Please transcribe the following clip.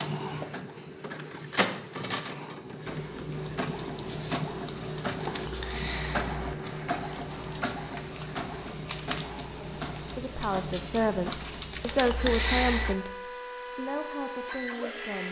To the palace of servants, it goes forth triumphant, to know how the thing was done.